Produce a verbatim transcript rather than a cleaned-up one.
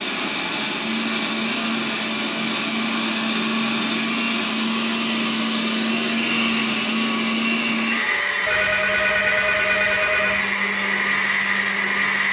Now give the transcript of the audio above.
(no speech)